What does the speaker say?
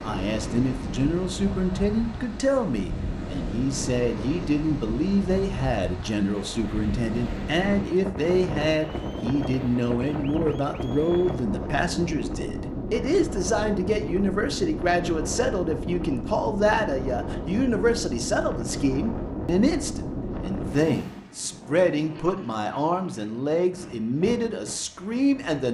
I asked him if the general superintendent could tell me, and he said he didn't believe they had a general superintendent, and if they had, he didn't know any more about the road than the passengers did. It is designed to get university graduates settled, if you can call that a university settlement scheme. In an instant, and then, spreading, put my arms and legs, emitted a scream, and the